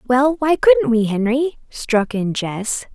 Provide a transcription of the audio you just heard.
"Well, why couldn't we, Henry?" struck in Jess.